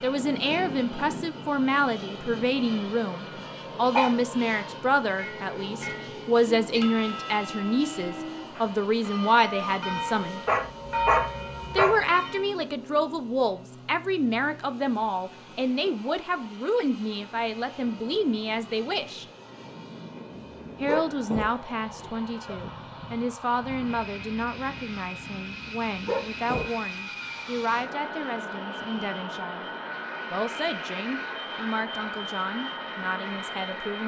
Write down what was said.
There was an air of impressive formality pervading the room, although Miss Merrick's brother, at least, was as ignorant as her nieces of the reason why they had been summoned. They were after me like a drove of wolves, every Merrick of them all, and they would have ruined me if I had let them bleed me as they wished. Harold was now past 22, and his father and mother did not recognize him when, without warning, he arrived at their residence in Devonshire. "Well said, Jane," remarked Uncle John, nodding his head approvingly.